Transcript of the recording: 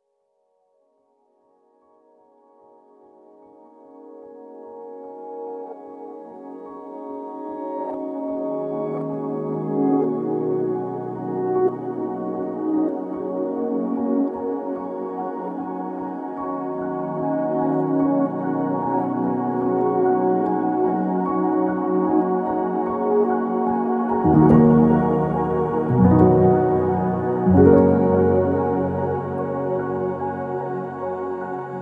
(no speech)